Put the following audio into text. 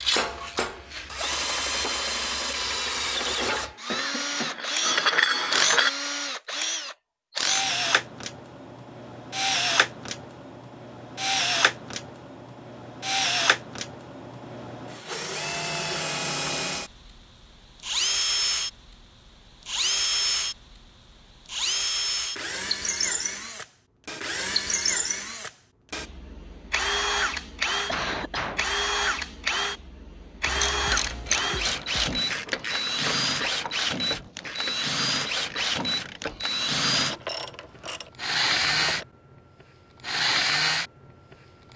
(no speech)